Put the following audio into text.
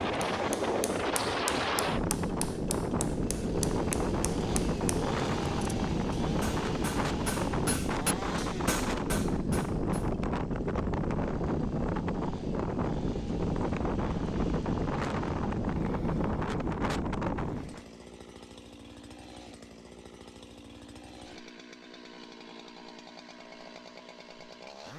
(no speech)